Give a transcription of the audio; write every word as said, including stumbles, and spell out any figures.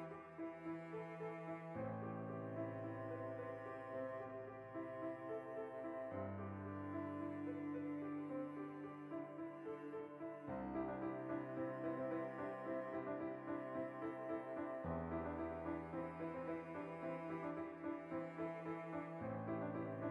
(no speech)